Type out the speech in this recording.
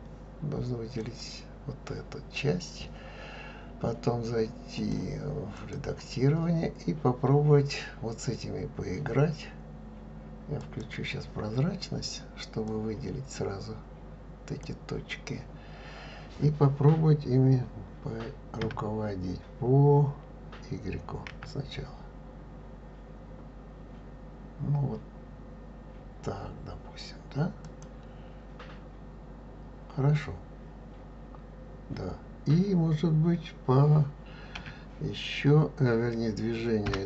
Должно выделить вот эту часть. Потом зайти в редактирование и попробовать вот с этими поиграть. Я включу сейчас прозрачность, чтобы выделить сразу вот эти точки. И попробовать ими руководить по Y сначала. Ну вот так, допустим, да? Хорошо. Да. И может быть по еще, вернее, движение